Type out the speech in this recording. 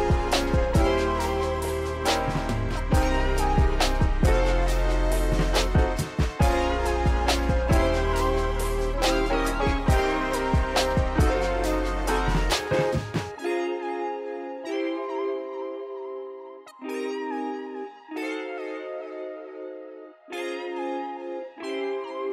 (no speech)